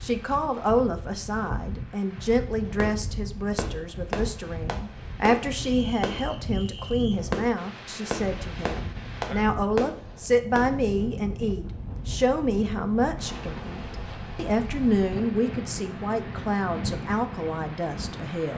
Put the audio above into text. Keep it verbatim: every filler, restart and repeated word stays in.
She called Olaf aside and gently dressed his blisters with Listerine. After she had helped him to clean his mouth, she said to him, "Now, Olaf, sit by me and eat. Show me how much you can eat." In the afternoon we could see white clouds of alkali dust ahead.